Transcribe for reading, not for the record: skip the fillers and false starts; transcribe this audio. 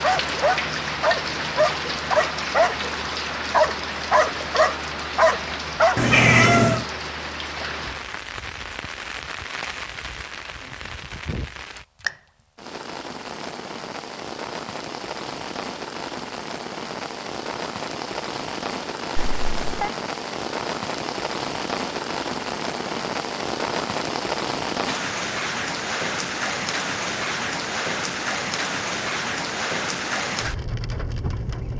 (no speech)